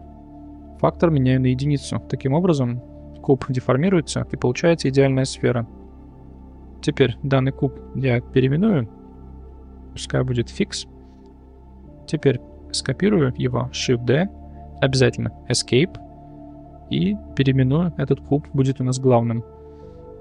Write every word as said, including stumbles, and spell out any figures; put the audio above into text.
Фактор меняю на единицу. Таким образом, куб деформируется и получается идеальная сфера. Теперь данный куб я переименую. Пускай будет fix. Теперь скопирую его, Shift-D, обязательно Escape, и переименую этот куб, будет у нас главным.